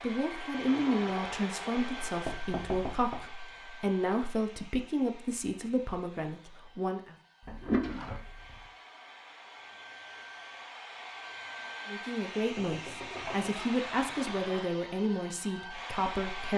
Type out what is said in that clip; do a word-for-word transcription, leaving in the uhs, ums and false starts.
The wolf had in the meanwhile transformed itself into a cock, and now fell to picking up the seeds of the pomegranate, one after another, making a great noise, as if he would ask us whether there were any more seed, topper, carrot,